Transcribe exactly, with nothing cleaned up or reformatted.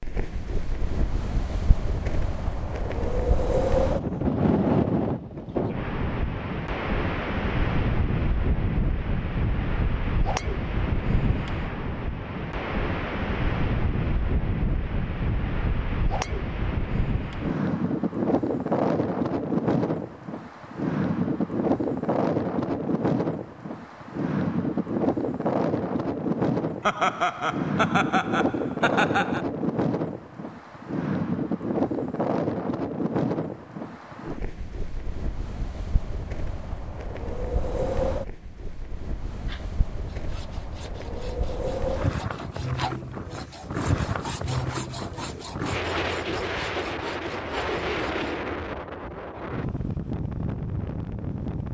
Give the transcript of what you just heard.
(no speech)